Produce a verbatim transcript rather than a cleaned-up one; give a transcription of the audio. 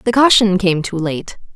The caution came too late.